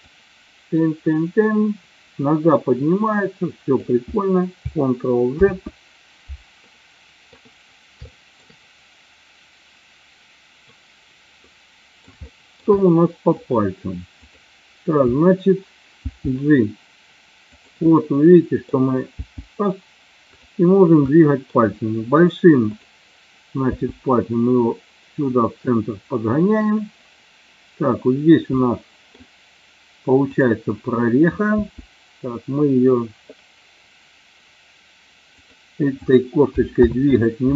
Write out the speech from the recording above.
Тын-тын-тын. Нога поднимается, все прикольно. Ctrl-Z. Что у нас по пальцам? Так, значит, G. Вот вы видите, что мы и можем двигать пальцами. Большим, значит, пальцем мы его сюда в центр подгоняем. Так, вот здесь у нас получается прореха. Так, мы ее этой косточкой двигать не